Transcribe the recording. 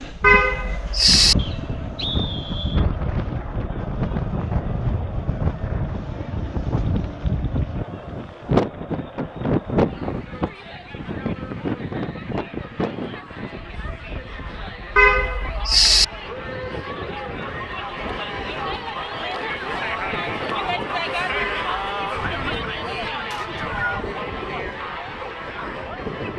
(no speech)